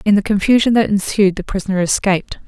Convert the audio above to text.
In the confusion that ensued, the prisoner escaped.